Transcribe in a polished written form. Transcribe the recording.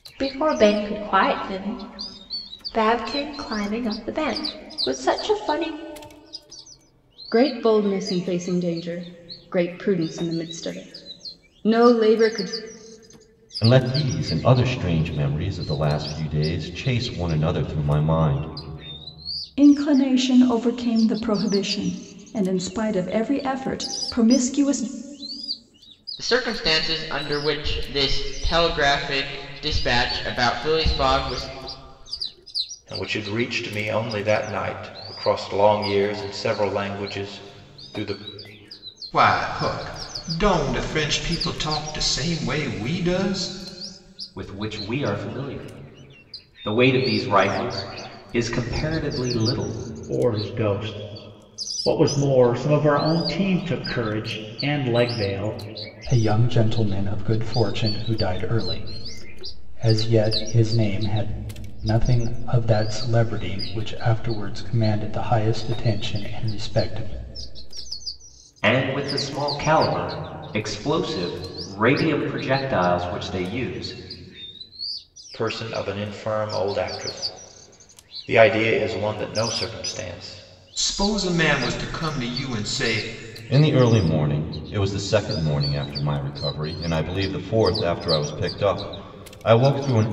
Before Ben could quiet them, Bab came climbing up the bank with such a funny... Great boldness in facing danger, great prudence in the midst of it. No labor could... And let these and other strange memories of the last few days chase one another through my mind. Inclination overcame the prohibition, and in spite of every effort, promiscuous... The circumstances under which this telegraphic dispatch about Phileas Fogg was... and which had reached me only that night, across long years in several languages, through the... Why, Hook, don't the French people talk the same way we does? With which we are familiar. The weight of these rifles is comparatively little. Or his ghost. What was more, some of our own team took courage and Legvale, a young gentleman of good fortune who died early. As yet his name had nothing of that celebrity which afterwards commanded the highest attention and respect. And with the small caliber, explosive, radium projectiles which they use. Person of an infirm old actress. The idea is one that no circumstance. Suppose a man was to come to you and say... In the early morning, it was the second morning after my recovery, and I believe the fourth after I was picked up, I woke through an